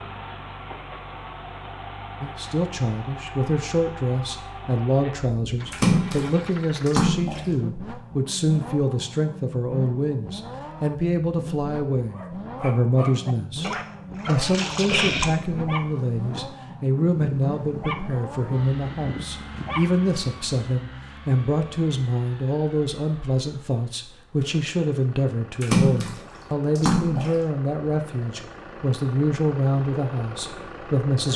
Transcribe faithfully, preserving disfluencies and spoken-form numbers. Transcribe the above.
Still childish, with her short dress and long trousers, but looking as though she too would soon feel the strength of her own wings and be able to fly away from her mother's nest. By some closer packing among the ladies, a room had now been prepared for him in the house. Even this upset him, and brought to his mind all those unpleasant thoughts which he should have endeavored to avoid. What lay between her and that refuge was the usual round of the house, with Missus